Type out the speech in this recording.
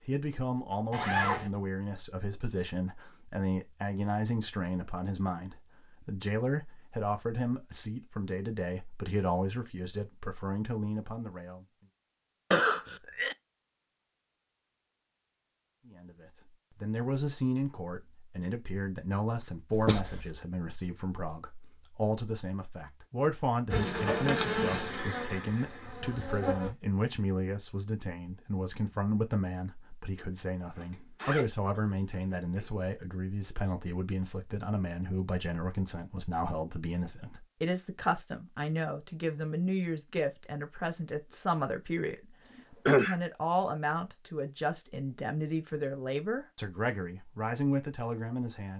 He had become almost numb from the weariness of his position and the agonizing strain upon his mind. The jailer had offered him a seat from day to day, but he had always refused it, preferring to lean upon the rail the end of it. Then there was a scene in court, and it appeared that no less than 4 messages had been received from Prague, all to the same effect. Lord Fawn, to his infinite disgust, was taken to the prison in which Mealyus was detained, and was confronted with the man, but he could say nothing. Others, however, maintained that in this way a grievous penalty would be inflicted on a man who, by general consent, was now held to be innocent. It is the custom, I know, to give them a New Year's gift and a present at some other period. Can it all amount to a just indemnity for their labor? Sir Gregory, rising with the telegram in his hand,